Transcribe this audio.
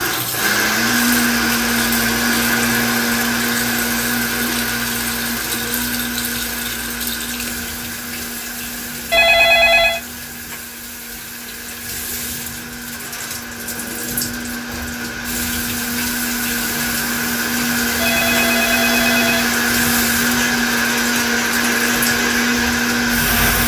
(no speech)